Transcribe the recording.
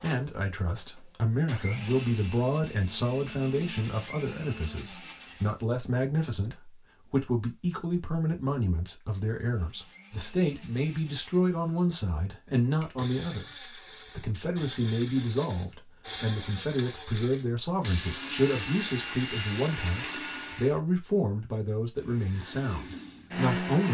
And, I trust, America will be the broad and solid foundation of other edifices, not less magnificent, which will be equally permanent monuments of their errors. The State may be destroyed on one side and not on the other. The Confederacy may be dissolved, and the Confederates preserve their sovereignty. Should abuses creep into one part, they are reformed by those that remain sound. Not only